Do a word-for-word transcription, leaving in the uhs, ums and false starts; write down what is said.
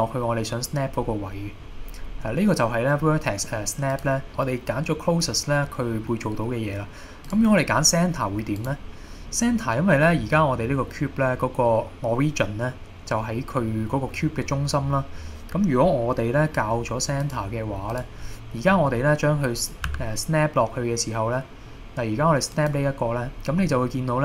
去我哋想 snap 嗰個位。誒、啊、呢、這個就係咧 vertex 誒、uh, snap 咧，我哋揀咗 closest 咧，佢會做到嘅嘢啦。咁如果我哋揀 center 會點咧 ？center 因為咧而家我哋呢個 cube 咧嗰、那個 origin 咧就喺佢嗰個 cube 嘅中心啦。咁如果我哋咧校咗 center 嘅話咧，而家我哋咧將佢誒 snap 落去嘅時候咧，嗱而家我哋 snap 呢一個咧，咁你就會見到咧。